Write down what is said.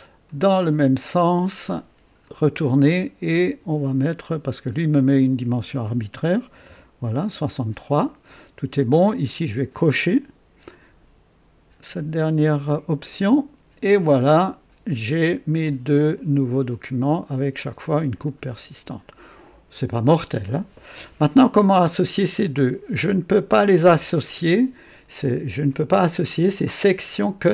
Dans le même sens, retourner, et on va mettre, parce que lui me met une dimension arbitraire, voilà, 63, tout est bon. Ici, je vais cocher cette dernière option, et voilà, j'ai mes 2 nouveaux documents avec chaque fois une coupe persistante. C'est pas mortel, hein. Maintenant, comment associer ces deux? Je ne peux pas les associer, je ne peux pas associer ces sections cut